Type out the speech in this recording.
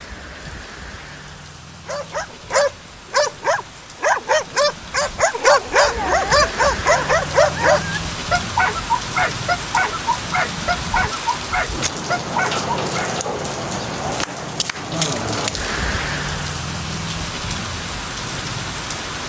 (no speech)